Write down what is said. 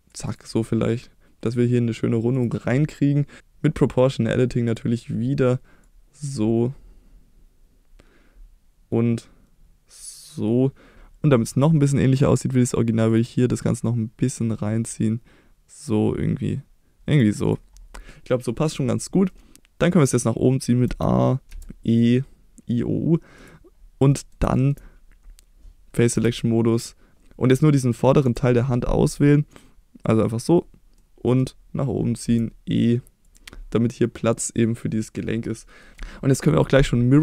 zack, so vielleicht, dass wir hier eine schöne Rundung reinkriegen. Mit Proportional Editing natürlich wieder so und so. Und damit es noch ein bisschen ähnlicher aussieht wie das Original, würde ich hier das Ganze noch ein bisschen reinziehen. So irgendwie so. Ich glaube, so passt schon ganz gut. Dann können wir es jetzt nach oben ziehen mit A, E, I, O, U. Und dann Face Selection Modus. Und jetzt nur diesen vorderen Teil der Hand auswählen. Also einfach so. Und nach oben ziehen, E, damit hier Platz eben für dieses Gelenk ist. Und jetzt können wir auch gleich schon Mirror